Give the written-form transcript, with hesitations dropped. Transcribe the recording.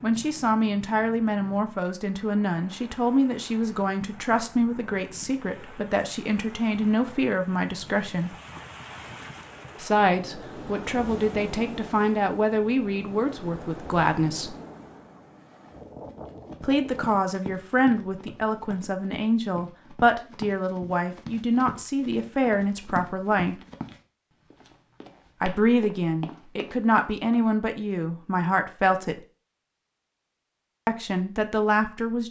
When she saw me entirely metamorphosed into a nun, she told me that she was going to trust me with a great secret, but that she entertained no fear of my discretion. Besides, what trouble did they take to find out whether we read Wordsworth with gladness? Plead the cause of your friend with the eloquence of an angel, but, dear little wife, you do not see the affair in its proper light. I breathe again. It could not be anyone but you. My heart felt it. That the laughter was